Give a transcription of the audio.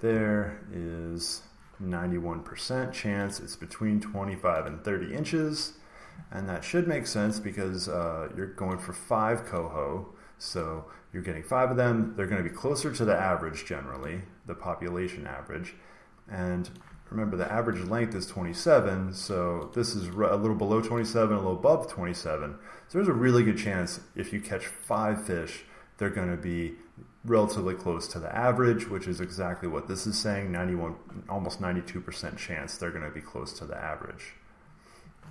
There is 91% chance it's between 25 and 30 inches. And that should make sense because you're going for 5 coho. So you're getting 5 of them. They're going to be closer to the average generally, the population average. And remember, the average length is 27, so this is a little below 27, a little above 27. So there's a really good chance if you catch 5 fish, they're going to be relatively close to the average, which is exactly what this is saying, almost 92% chance they're going to be close to the average.